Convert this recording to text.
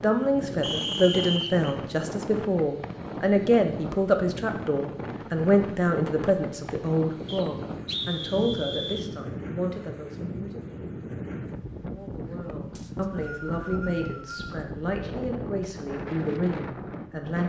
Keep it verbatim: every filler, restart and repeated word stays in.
Dumbling's feather floated and fell just as before, and again he pulled up his trapdoor and went down into the presence of the old Frog, and told her that this time he wanted the most beautiful in all the world. Dumbling's lovely maidens sprang lightly and gracefully through the ring and landed